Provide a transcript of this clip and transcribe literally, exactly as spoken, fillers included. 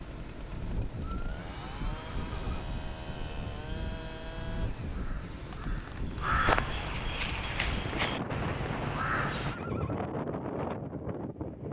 (no speech)